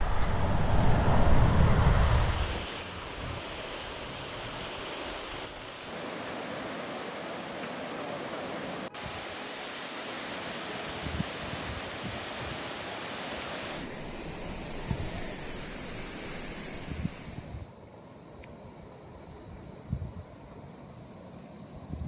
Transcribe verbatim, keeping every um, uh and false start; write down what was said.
(no speech)